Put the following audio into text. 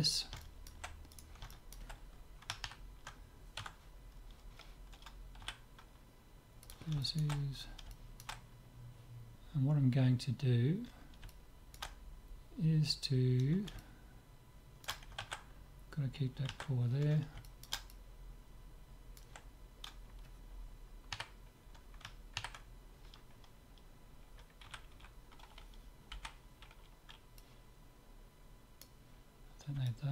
this. This is, and what I'm going to do is to, got to keep that core there. Don't need that.